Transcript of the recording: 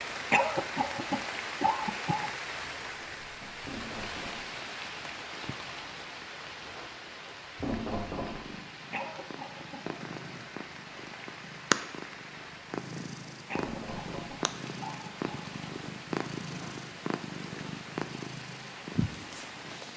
(no speech)